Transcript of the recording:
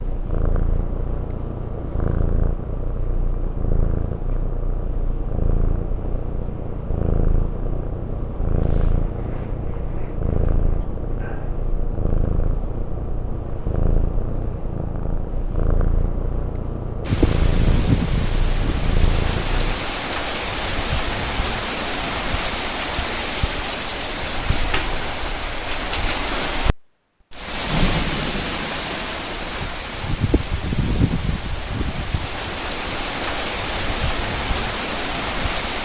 (no speech)